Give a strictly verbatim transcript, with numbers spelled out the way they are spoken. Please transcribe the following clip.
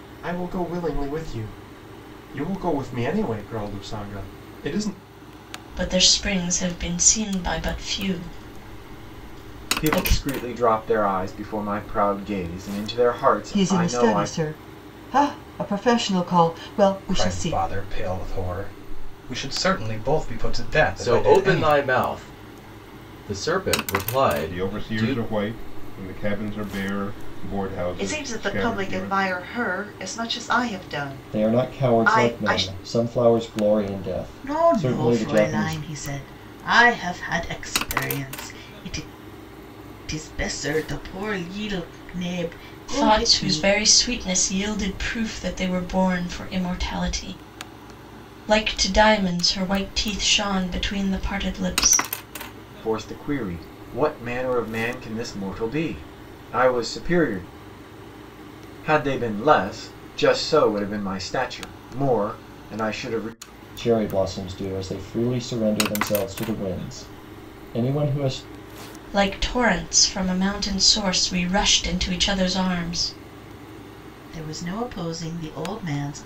I will go willingly with you. You will go with me anyway, growled Usanga. It isn't... But their springs have been seen by but few. People like... discreetly drop their eyes before my proud gaze, and into their hearts He's in I the know study, I... sir. Ah, a professional call. Well, we Cried shall see. Father, pale with horror. We should certainly both be put to death. So open any... thy mouth. The serpent replied, The overseers Do... are white, and the cabins are bare. Board houses. It seems that the public admire her as much as I have done. They are not cowards I, like men. Sh Sunflowers glory in death. No, Certainly no, Fräulein, Japanese... he said. I have had experience. It, it is better the poor little knave. Thoughts whose very sweetness yielded proof that they were born for immortality. Like to diamonds, her white teeth shone between the parted lips. Forced the query, what manner of man can this mortal be? I was superior. Had they been less, just so would have been my stature. More, and I should have... Re Cherry blossoms do as they freely surrender themselves to the winds. Anyone who has... Like torrents from a mountain source, we rushed into each other's arms. There was no opposing the old man's